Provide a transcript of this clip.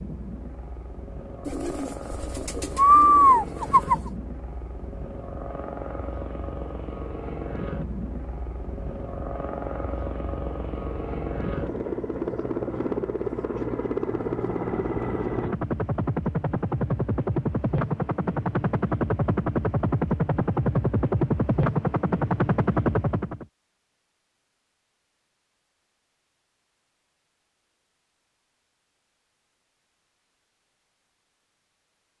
(no speech)